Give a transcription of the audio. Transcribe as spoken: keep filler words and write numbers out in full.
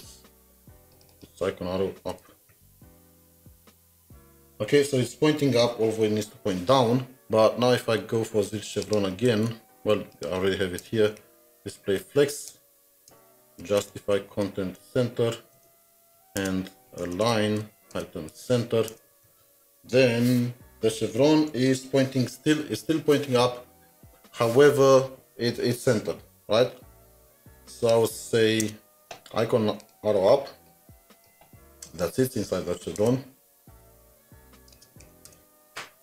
So icon arrow up. Okay, so it's pointing up, although it needs to point down. But now if I go for Z chevron again, well, I already have it here. Display flex, justify content center, and align item center. Then the chevron is pointing still, is still pointing up. However, it, it's centered, right? So I would say icon arrow up. That's it inside that chevron.